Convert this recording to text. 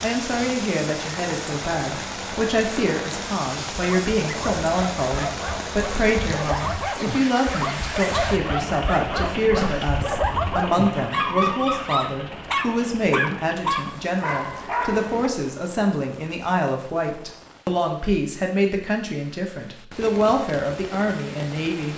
I am sorry to hear that your head is so bad, which I fear is caused by your being so melancholy. But pray, dear mamma, if you love me, don't give yourself up to fears for us." Among them was Wolf's father, who was made adjutant general to the forces assembling in the Isle of Wight. The long peace had made the country indifferent to the welfare of the army and navy.